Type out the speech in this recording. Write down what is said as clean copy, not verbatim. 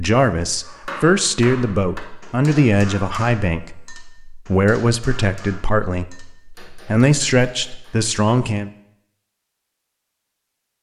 Jarvis first steered the boat under the edge of a high bank, where it was protected partly, and they stretched the strong canvas